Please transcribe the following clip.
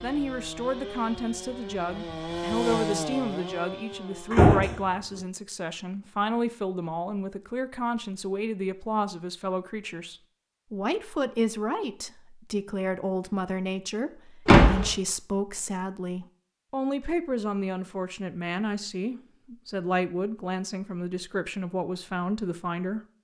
Then he restored the contents to the jug, held over the steam of the jug each of the 3 bright glasses in succession, finally filled them all, and with a clear conscience awaited the applause of his fellow creatures. "Whitefoot is right," declared Old Mother Nature, and she spoke sadly. "Only papers on the unfortunate man, I see," said Lightwood, glancing from the description of what was found to the finder.